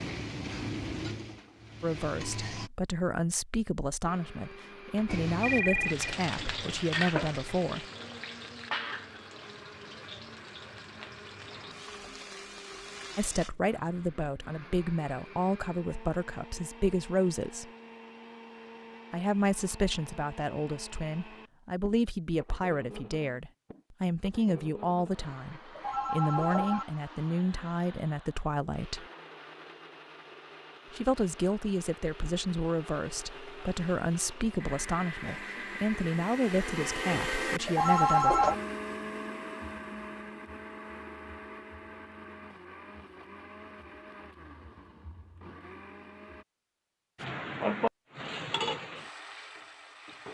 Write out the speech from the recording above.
reversed, but to her unspeakable astonishment, Anthony not only lifted his cap, which he had never done before, I stepped right out of the boat on a big meadow, all covered with buttercups as big as roses. I have my suspicions about that oldest twin. I believe he'd be a pirate if he dared. I am thinking of you all the time, in the morning and at the noontide and at the twilight. She felt as guilty as if their positions were reversed, but to her unspeakable astonishment, Anthony not only lifted his cap, which he had never done before.